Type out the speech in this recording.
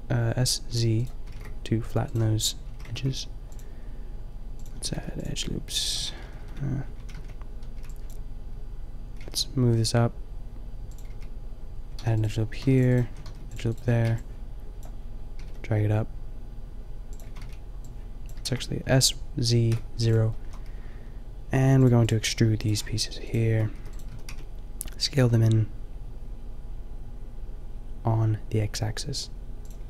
SZ to flatten those edges. Let's add edge loops. Let's move this up. Add an edge loop here, edge loop there. Drag it up. It's actually SZ0. And we're going to extrude these pieces here. Scale them in on the x-axis.